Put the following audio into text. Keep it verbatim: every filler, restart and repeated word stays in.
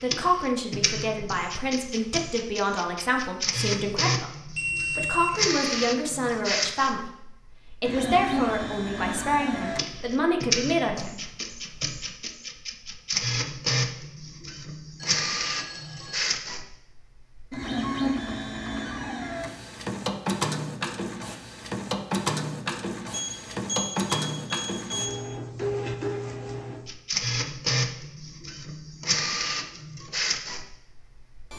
That Cochrane should be forgiven by a prince vindictive beyond all example seemed incredible. But Cochrane was the younger son of a rich family. It was therefore only by sparing him that money could be made out of him.